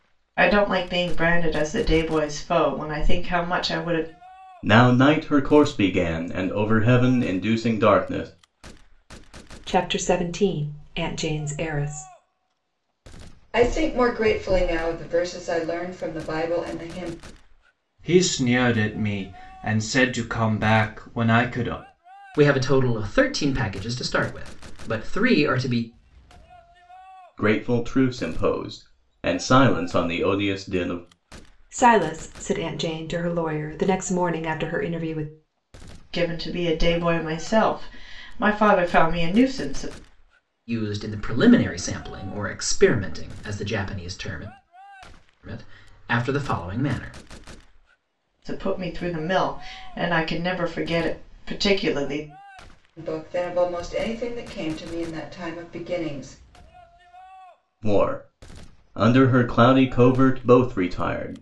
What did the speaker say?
I don't like being branded as the Dayboy's foe when I think how much I would have... Now night her course began, and over heaven inducing darkness. Chapter 17. Aunt Jane's Heiress. I think more gratefully now of the verses I learned from the Bible and the hymn. He sneered at me and said to come back when I could... We have a total of 13 packages to start with, but 3 are to be... Grateful truce imposed, and silence on the odious din of... Silas, said Aunt Jane to her lawyer the next morning after her interview with... Given to be a Dayboy myself. My father found me a nuisance. Used in the preliminary sampling, or experimenting, as the Japanese term it, after the following manner. To put me through the mill, and I can never forget it, particularly... book than of almost anything that came to me in that time of beginnings. War. Under her cloudy covert both retired,